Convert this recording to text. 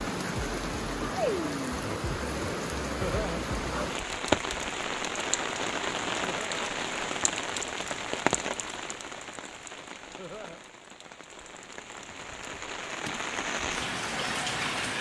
(no speech)